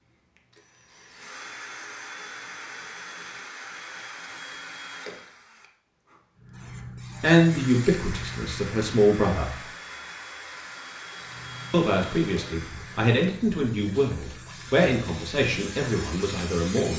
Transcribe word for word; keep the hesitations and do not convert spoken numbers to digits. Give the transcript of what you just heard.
and the ubiquitousness of her small brother. Twelve hours previously, I had entered into a new world, where in conversation everyone was either a Mormon